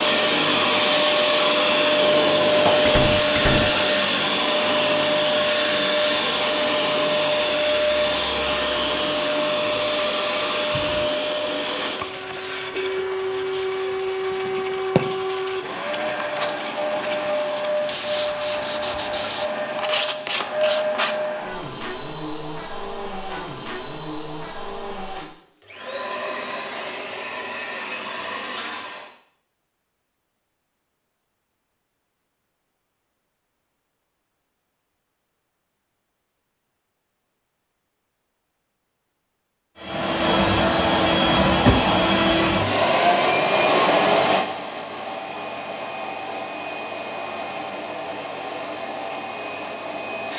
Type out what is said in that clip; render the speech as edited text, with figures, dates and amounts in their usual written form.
(no speech)